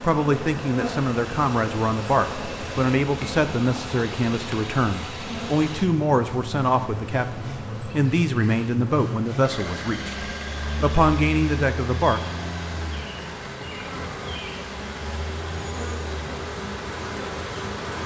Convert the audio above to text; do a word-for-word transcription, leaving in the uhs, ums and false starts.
probably thinking that some of their comrades were on the bark, but unable to set the necessary canvas to return. Only two Moors were sent off with the captain, and these remained in the boat when the vessel was reached. Upon gaining the deck of the bark,